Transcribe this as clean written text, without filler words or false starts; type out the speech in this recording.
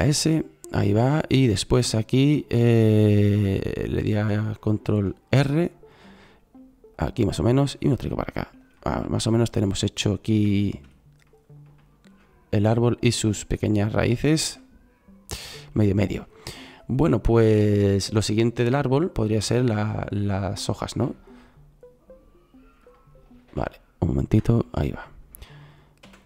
ese, ahí va, y después aquí le di a control R, aquí más o menos, y me lo traigo para acá. Más o menos tenemos hecho aquí el árbol y sus pequeñas raíces, medio. Bueno, pues lo siguiente del árbol podría ser las hojas, ¿no? Vale, un momentito, ahí va.